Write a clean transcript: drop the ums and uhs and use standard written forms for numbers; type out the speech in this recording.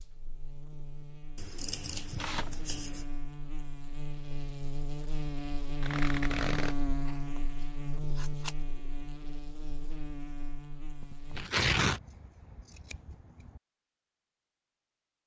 (no speech)